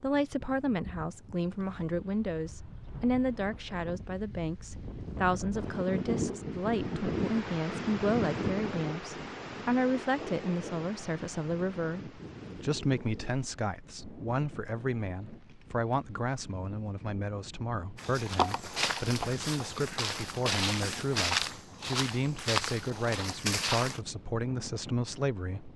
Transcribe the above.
The lights of Parliament House gleam from 100 windows, and in the dark shadows by the banks, thousands of colored discs of light twinkle and dance and glow like fairy lamps, and are reflected in the silver surface of the river. Just make me 10 scythes, 1 for every man, for I want the grass mown in one of my meadows tomorrow. Ferdinand, but in placing the scriptures before him in their true light, she redeemed their sacred writings from the charge of supporting the system of slavery